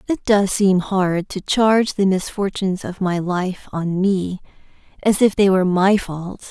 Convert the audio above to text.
It does seem hard to charge the misfortunes of my life on me, as if they were my fault,